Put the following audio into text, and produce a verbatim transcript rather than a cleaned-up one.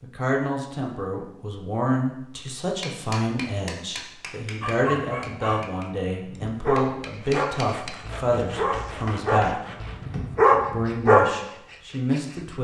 The cardinal's temper was worn to such a fine edge that he darted at the dove one day and pulled a big tuft of feathers from his back. Burning bush, she missed the twig